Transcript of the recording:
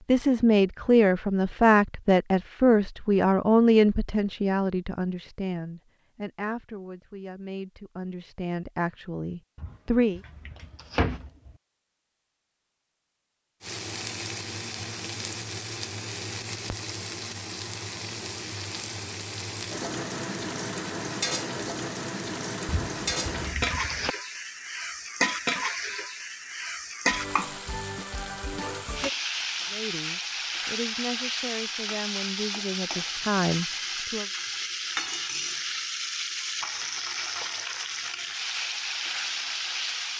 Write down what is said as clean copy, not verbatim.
This is made clear from the fact that at first we are only in potentiality to understand, and afterwards we are made to understand actually. 3. It is necessary for them when visiting at this time to